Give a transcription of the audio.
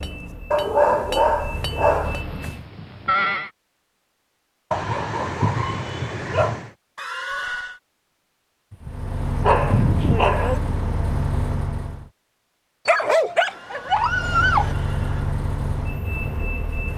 (no speech)